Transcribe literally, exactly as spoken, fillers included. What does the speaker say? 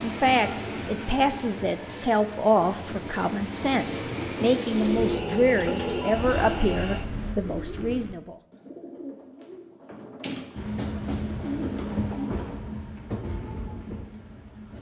In fact, it passes itself off for common sense, making the most dreary ever appear the most reasonable.